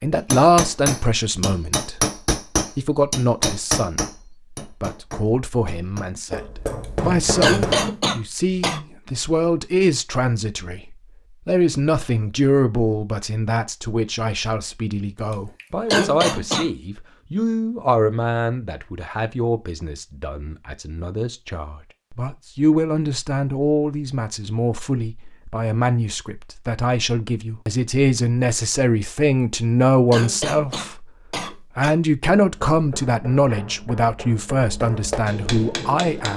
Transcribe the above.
In that last and precious moment, he forgot not his son, but called for him and said, "My son, you see, this world is transitory. There is nothing durable but in that to which I shall speedily go. By what I perceive, you are a man that would have your business done at another's charge. But you will understand all these matters more fully by a manuscript that I shall give you, as it is a necessary thing to know oneself. And you cannot come to that knowledge without you first understand who I am.